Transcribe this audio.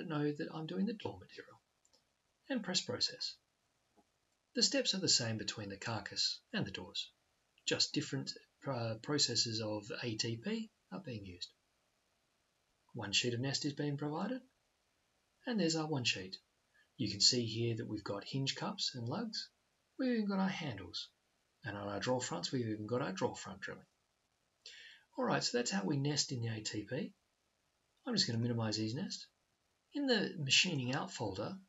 know that I'm doing the door material, and press process. The steps are the same between the carcass and the doors, just different processes of ATP are being used. One sheet of nest is being provided, and there's our one sheet. You can see here that we've got hinge cups and lugs, we've even got our handles, and on our draw fronts we've even got our draw front drilling. Alright, so that's how we nest in the ATP. I'm just going to minimize these nests. In the machining out folder,